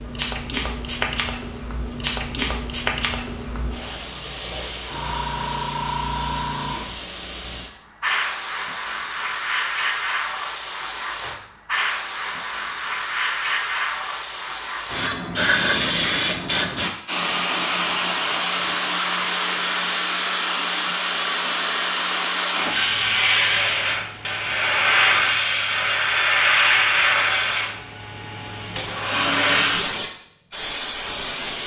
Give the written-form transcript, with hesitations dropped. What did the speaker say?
(no speech)